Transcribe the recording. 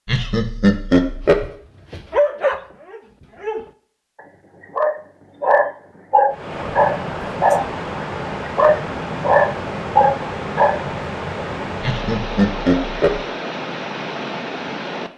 (no speech)